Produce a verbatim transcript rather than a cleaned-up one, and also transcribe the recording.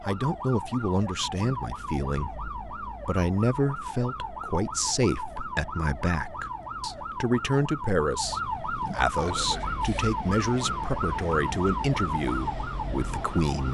I don't know if you will understand my feeling, but I never felt quite safe at my back. To return to Paris, Athos, to take measures preparatory to an interview with the Queen.